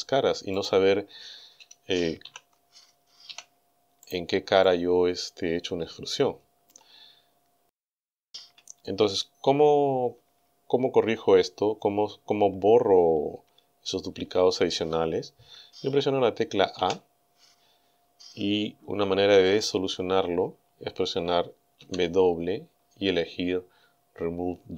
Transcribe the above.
caras y no saber en qué cara yo he hecho una extrusión. Entonces, ¿cómo corrijo esto? ¿Cómo borro esos duplicados adicionales? Yo presiono la tecla A y una manera de solucionarlo es presionar W y elegir Remove